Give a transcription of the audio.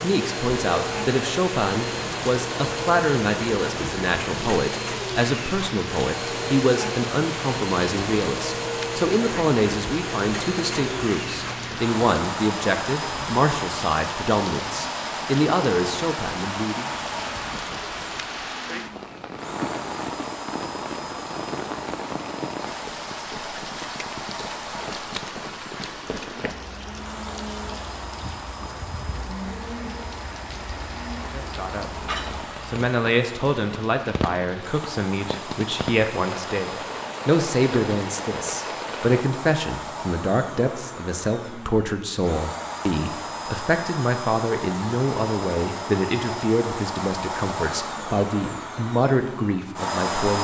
Niecks points out that if Chopin was a flattering idealist as a national poet, as a personal poet, he was an uncompromising realist. So in the Polonaises, we find two distinct groups. In one, the objective, martial side predominates. In the other is Chopin, the moody. Got up. So Menelaus told him to light the fire and cook some meat, which he at once did. No saved advance this, but a confession from the dark depths of a self-tortured soul. He affected my father in no other way than it interfered with his domestic comforts by the immoderate grief of my poor